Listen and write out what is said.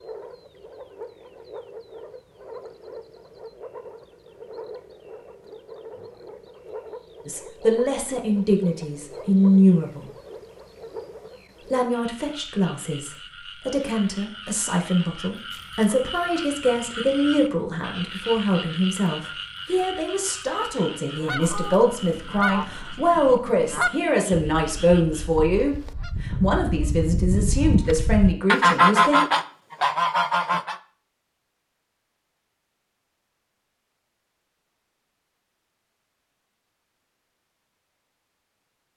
The lesser indignities innumerable. Lanyard fetched glasses, a decanter, a siphon bottle, and supplied his guest with a liberal hand before helping himself. Here they were startled to hear Mr. Goldsmith crying, "Well, Chris, here are some nice bones for you." One of these visitors assumed this friendly greeting was then...